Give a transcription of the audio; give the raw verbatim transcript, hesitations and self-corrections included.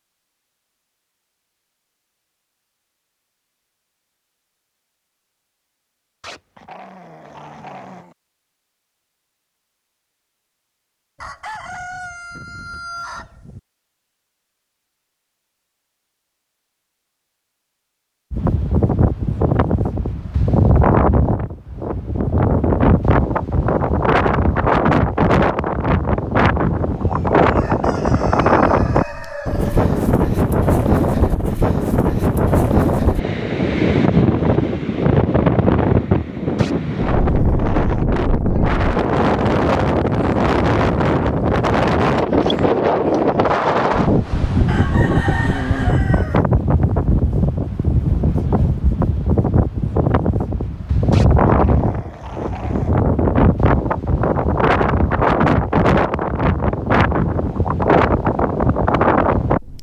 (no speech)